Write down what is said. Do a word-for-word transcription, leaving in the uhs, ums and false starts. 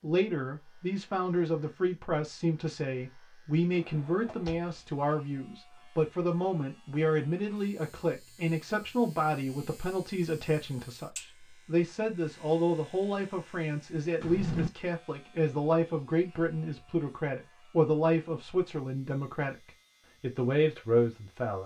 Later, these founders of the free press seem to say, "We may convert the mass to our views, but for the moment we are admittedly a clique, an exceptional body with the penalties attaching to such." They said this although the whole life of France is at least as Catholic as the life of Great Britain is plutocratic, or the life of Switzerland democratic. Yet the waves rose and fell